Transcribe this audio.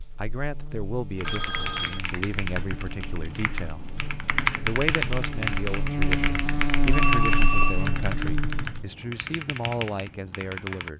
I grant that there will be a difficulty in believing every particular detail. The way that most men deal with traditions, even traditions of their own country, is to receive them all alike as they are delivered.